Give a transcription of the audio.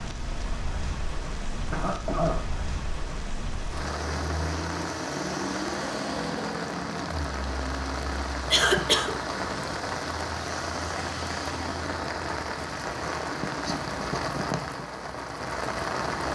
(no speech)